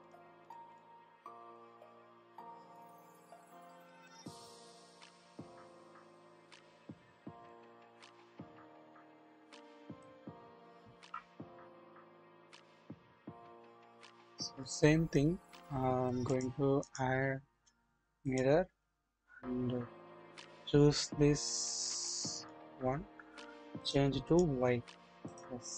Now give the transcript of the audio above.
So same thing, I'm going to add mirror and choose this one, change to white. Yes.